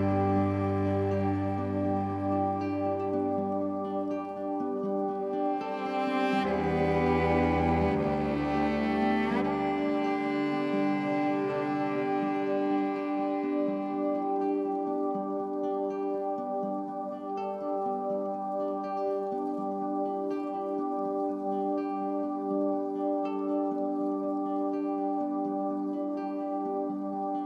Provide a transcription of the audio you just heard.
(no speech)